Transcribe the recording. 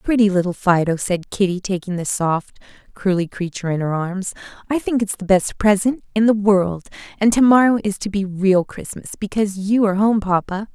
"Pretty little Fido," said Kitty, taking the soft, curly creature in her arms. "I think it's the best present in the world, and tomorrow is to be real Christmas because you are home, Papa."